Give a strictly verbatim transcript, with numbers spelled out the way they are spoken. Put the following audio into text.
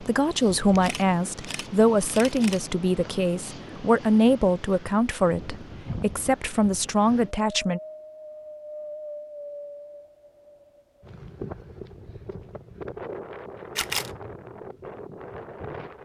The gauchos whom I asked, though asserting this to be the case, were unable to account for it, except from the strong attachment